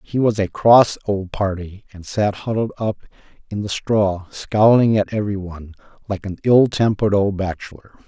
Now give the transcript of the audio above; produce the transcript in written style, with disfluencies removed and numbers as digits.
He was a cross old party and sat huddled up in the straw, scowling at everyone like an ill-tempered old bachelor.